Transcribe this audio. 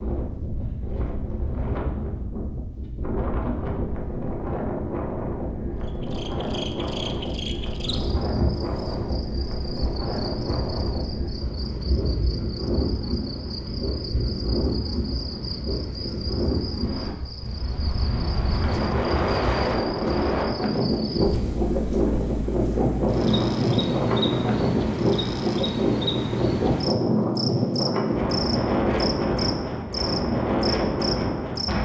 (no speech)